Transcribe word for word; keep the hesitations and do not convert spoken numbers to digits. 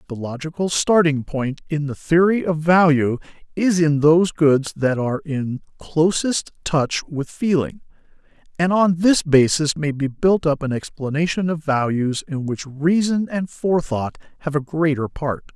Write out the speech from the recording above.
The logical starting point in the theory of value is in those goods that are in closest touch with feeling, and on this basis may be built up an explanation of values in which reason and forethought have a greater part.